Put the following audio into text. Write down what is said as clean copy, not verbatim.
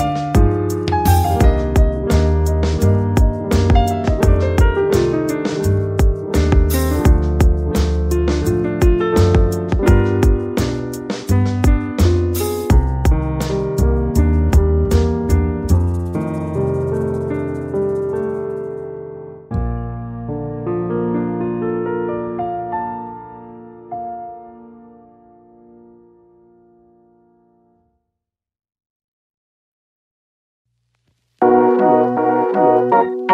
(no speech)